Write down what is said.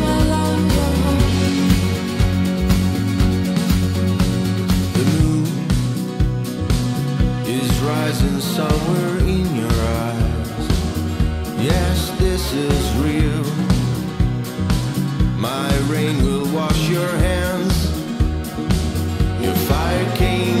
The moon is rising somewhere in your eyes. Yes, this is real. My rain will wash your hands. Your fire came